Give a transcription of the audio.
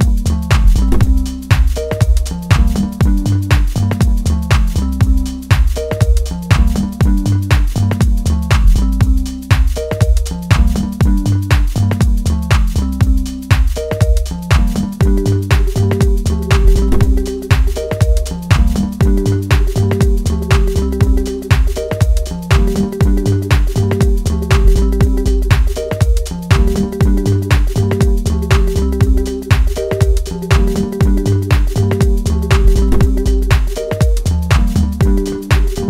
(no speech)